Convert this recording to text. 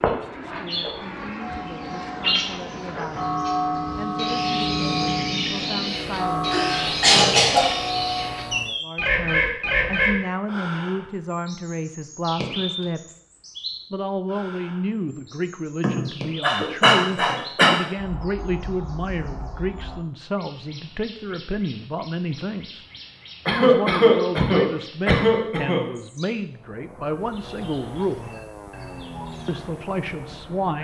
His arm to raise his glass to his lips. But although they knew the Greek religion to be untrue, they began greatly to admire the Greeks themselves and to take their opinion about many things. He was one of the world's greatest men, and was made great by one single rule. It's the flesh of swine.